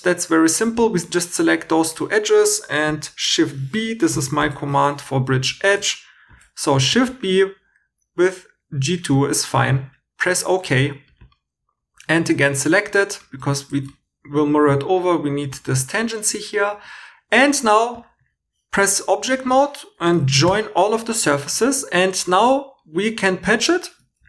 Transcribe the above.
That's very simple. We just select those two edges and Shift B. This is my command for bridge edge. So Shift B with G2 is fine. Press OK. And again select it because we will mirror it over. We need this tangency here. And now press object mode and join all of the surfaces. And now we can patch it.